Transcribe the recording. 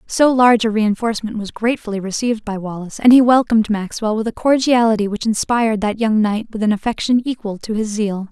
So large a reinforcement was gratefully received by Wallace, and he welcomed Maxwell with a cordiality which inspired that young knight with an affection equal to his zeal.